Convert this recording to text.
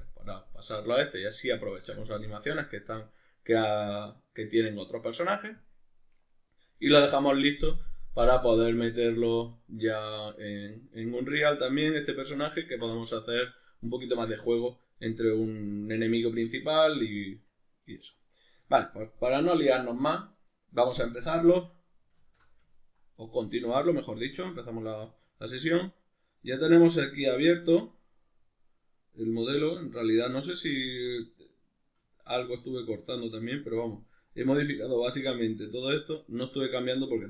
para pasarlo a este y así aprovechamos animaciones que tienen otros personajes. Y lo dejamos listo para poder meterlo ya en Unreal también, este personaje, que podemos hacer un poquito más de juego entre un enemigo principal y eso. Vale, pues para no liarnos más, vamos a empezarlo, o continuarlo, mejor dicho. Empezamos la sesión. Ya tenemos aquí abierto el modelo. En realidad no sé si algo estuve cortando también, pero vamos, he modificado básicamente todo esto. No estuve cambiando porque